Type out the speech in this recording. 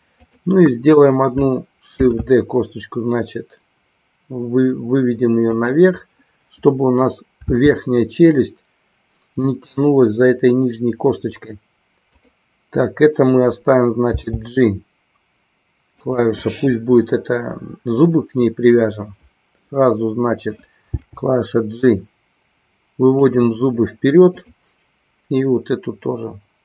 Ну и сделаем одну Shift-D косточку, значит, выведем ее наверх, чтобы у нас верхняя челюсть не тянулась за этой нижней косточкой. Так, это мы оставим, значит, G. Клавиша, пусть будет это, зубы к ней привяжем. Сразу, значит, клавиша G. Выводим зубы вперед. И вот эту тоже